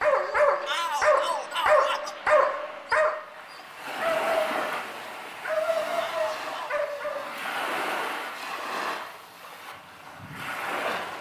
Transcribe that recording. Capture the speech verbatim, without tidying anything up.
(no speech)